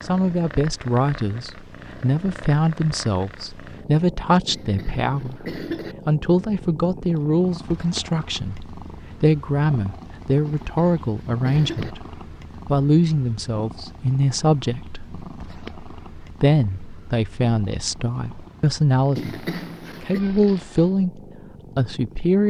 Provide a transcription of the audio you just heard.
Some of our best writers never found themselves, never touched their power, until they forgot their rules for construction, their grammar, their rhetorical arrangement, by losing themselves in their subject. Then they found their style, personality, capable of filling a superior